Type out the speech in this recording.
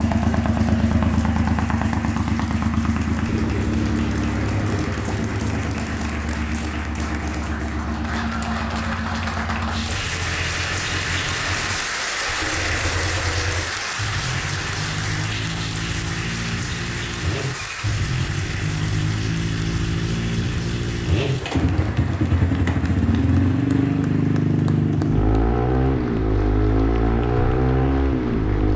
(no speech)